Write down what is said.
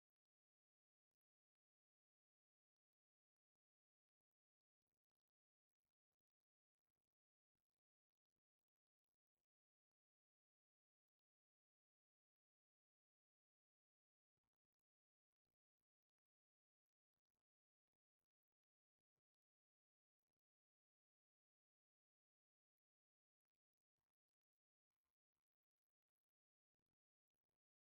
(no speech)